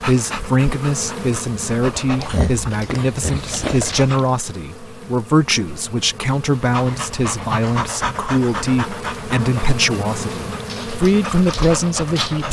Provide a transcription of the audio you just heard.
His frankness, his sincerity, his magnificence, his generosity were virtues which counterbalanced his violence, cruelty, and impetuosity. Freed from the presence of the heat